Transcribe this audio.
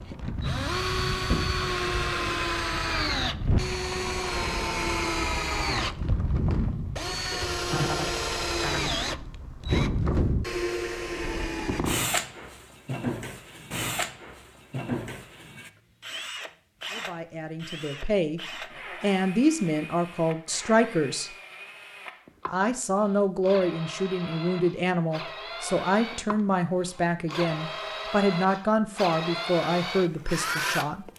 By adding to their pay, and these men are called strikers. I saw no glory in shooting a wounded animal, so I turned my horse back again, but had not gone far before I heard the pistol shot.